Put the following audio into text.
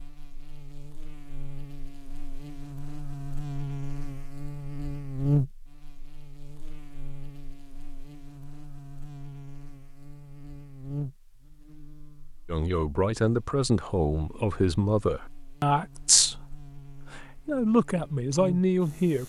Jung-yo Bright and the present home of his mother. Acts. Now look at me as I kneel here,